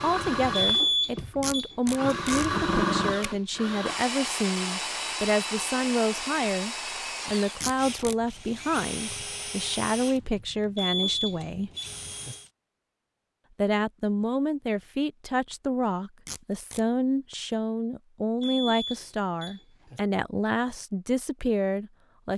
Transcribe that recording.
Altogether, it formed a more beautiful picture than she had ever seen. But as the sun rose higher and the clouds were left behind, the shadowy picture vanished away. That at the moment their feet touched the rock, the sun shone only like a star, and at last disappeared like